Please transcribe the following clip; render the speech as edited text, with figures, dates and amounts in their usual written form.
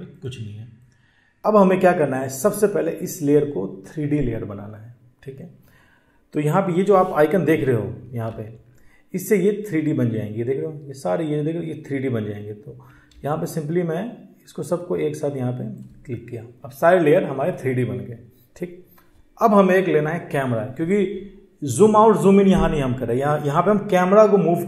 कुछ नहीं है। अब हमें क्या करना है, सबसे पहले इस लेयर को 3D लेयर बनाना है, ठीक है। तो यहाँ पे ये जो आप आइकन देख रहे हो यहाँ पे, इससे ये 3D बन जाएंगे, देख रहे हो ये सारे, ये देख रहे हो ये 3D बन जाएंगे। तो यहाँ पे सिंपली मैं इसको सबको एक साथ यहाँ पे क्लिक किया, अब सारे लेयर हमारे 3D बन गए, ठीक। अब हमें एक लेना है कैमरा, क्योंकि जूम आउट जूम इन यहाँ नहीं हम करें, यहाँ पे हम कैमरा को मूव